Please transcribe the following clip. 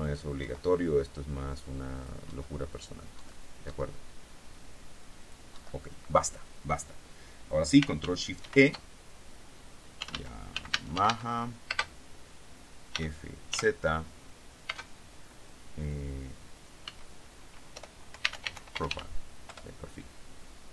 no es obligatorio, esto es más una locura personal. ¿De acuerdo? Ok, basta. Ahora sí, Control Shift E. Yamaha FZ Profile. Perfecto.